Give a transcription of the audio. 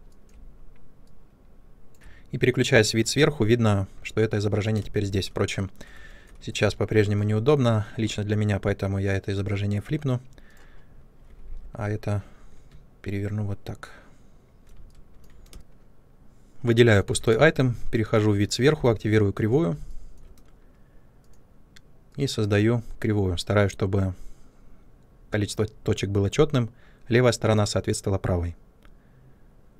И переключаясь вид сверху, видно, что это изображение теперь здесь. Впрочем, сейчас по-прежнему неудобно лично для меня, поэтому я это изображение флипну, а это переверну вот так. Выделяю пустой айтем, перехожу в вид сверху, активирую кривую и создаю кривую. Стараюсь, чтобы количество точек было четным, левая сторона соответствовала правой.